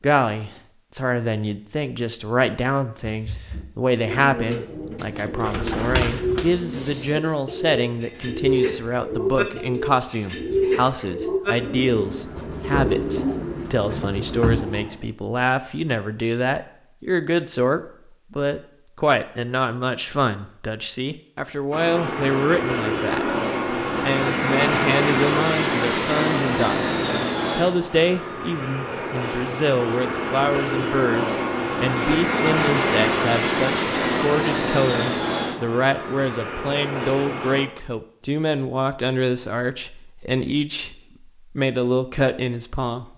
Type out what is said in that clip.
Golly, it's harder than you'd think just to write down things the way they happen, like I promised Lorraine. Gives the general setting that continues throughout the book in costume, houses, ideals, habits. Tells funny stories and makes people laugh. You never do that. You're a good sort, but quiet and not much fun, don't you see? After a while, they were written like that, and men handed them on to their sons and daughters. Till this day, even in Brazil, where the flowers and birds and beasts and insects have such gorgeous coloring, the rat wears a plain, dull gray coat. 2 men walked under this arch, and each made a little cut in his palm.